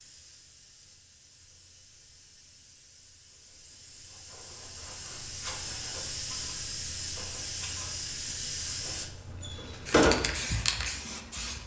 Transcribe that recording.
(no speech)